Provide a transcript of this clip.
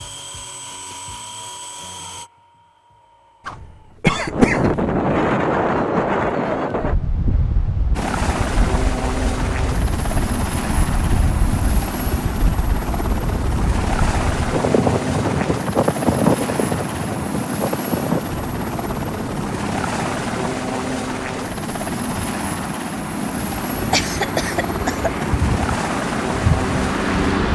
(no speech)